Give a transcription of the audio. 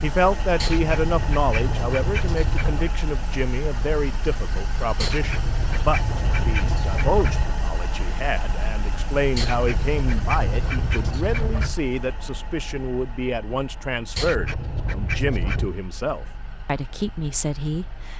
He felt that he had enough knowledge, however, to make the conviction of Jimmy a very difficult proposition. But if he divulged the knowledge he had, and explained how he came by it, he could readily see that suspicion would be at once transferred from Jimmy to himself. "Try to keep me," said he.